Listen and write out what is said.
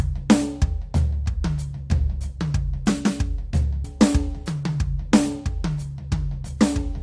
(no speech)